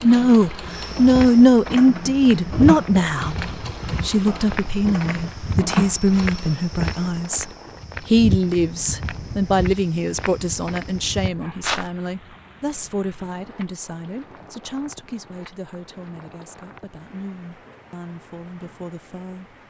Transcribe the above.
No, no, no, indeed, not now. She looked up appealingly, the tears brimming up in her bright eyes. He lives, and by living he has brought dishonour and shame on his family. Thus fortified and decided, Sir Charles took his way to the Hotel Madagascar about noon, sun falling before the foe.